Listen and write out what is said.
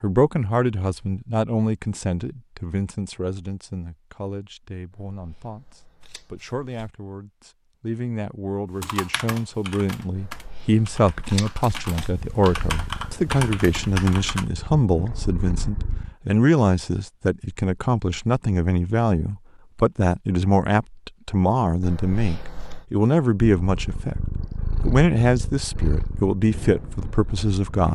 Her broken-hearted husband not only consented to Vincent's residence in the Collège des Bons Enfants, but shortly afterwards, leaving that world where he had shone so brilliantly, he himself became a postulant at the oratory. The congregation of the mission is humble, said Vincent, and realizes that it can accomplish nothing of any value, but that it is more apt to mar than to make. It will never be of much effect. But when it has this spirit, it will be fit for the purposes of God.